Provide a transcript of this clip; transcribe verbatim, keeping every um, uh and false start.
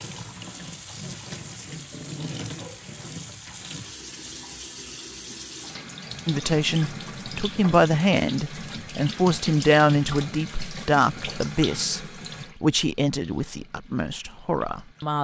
Invitation took him by the hand and forced him down into a deep, dark abyss, which he entered with the utmost horror.